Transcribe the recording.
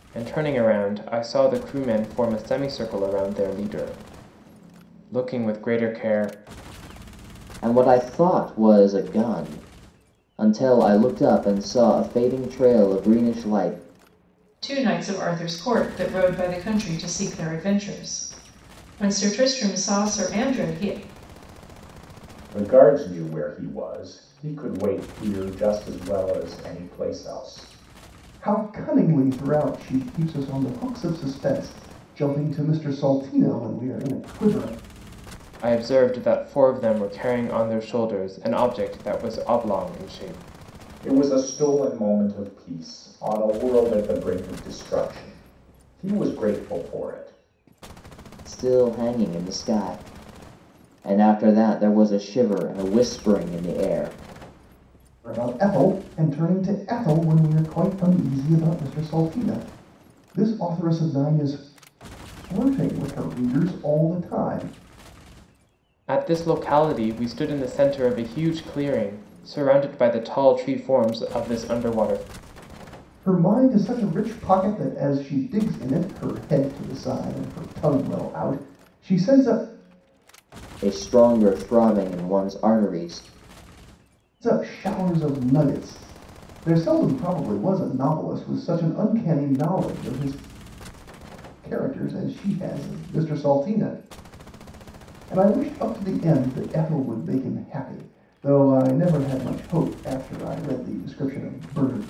and turning around, I saw the crewmen form a semicircle around their leader, looking with greater care. And what I thought was a gun, until I looked up and saw a fading trail of greenish light. 2 knights of Arthur's court that rode by the country to seek their adventures. When Sir Tristram saw Sir Andred, The guards knew where he was. He could wait here just as well as any place else. How cunningly throughout she keeps us on the hooks of suspense, jumping to Mr. Saltino when we are in a quiver. I observed that 4 of them were carrying on their shoulders an object that was oblong in shape. It was a stolen moment of peace on a world at the brink of destruction. He was grateful for it. Still hanging in the sky. And after that there was a shiver and a whispering in the air. About Ethel, and turning to Ethel when we are quite uneasy about Mr. Saltina. This authoress of 9 is flirting with her readers all the time. At this locality, we stood in the center of a huge clearing, surrounded by the tall tree forms of this underwater. Her mind is such a rich pocket that as she digs in it, her head to the side and her tongue well out, she sends up a stronger throbbing in one's arteries. Up showers of nuggets. There seldom probably was a novelist with such an uncanny knowledge of his characters as she has of Mr. Saltina. And I wished up to the end that Ethel would make him happy, though I never had much hope after I read the description of Bernard